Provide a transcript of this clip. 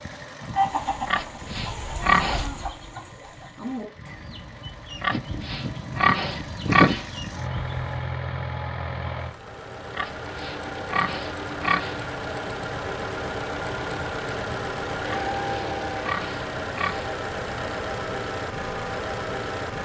(no speech)